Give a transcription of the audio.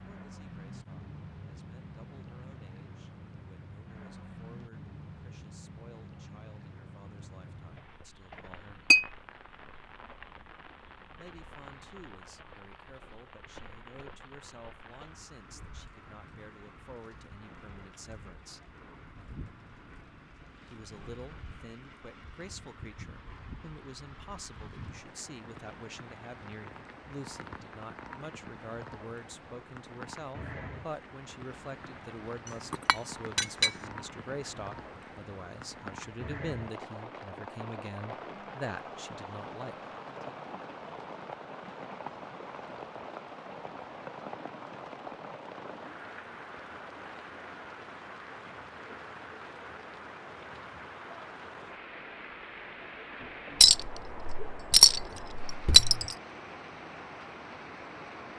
Lizzie Greystock has met double her own age and would know her as a forward, precious, spoiled child in her father's lifetime, and still call her mother. Lady Fawn, too, was very careful, but she had owed to herself long since that she could not bear to look forward to any permanent severance. He was a little, thin, quick, graceful creature, whom it was impossible that you should see without wishing to have near you. Lucy did not much regard the words spoken to herself, but when she reflected that a word must also have been spoken to Mr. Greystock, otherwise how should it have been that he never came again, that she did not like.